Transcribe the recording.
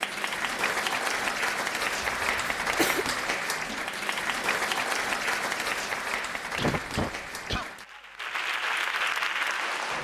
(no speech)